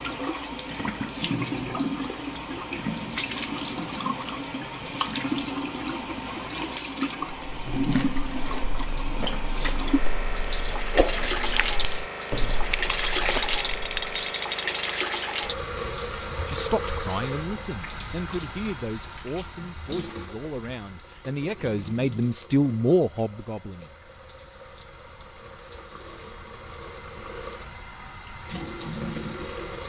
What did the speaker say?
She stopped crying and listened, and could hear those awesome voices all around, and the echoes made them still more hobgoblin-y.